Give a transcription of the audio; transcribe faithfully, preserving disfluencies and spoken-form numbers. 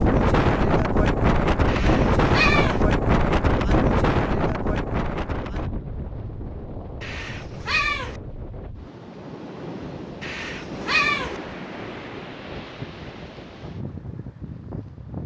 (no speech)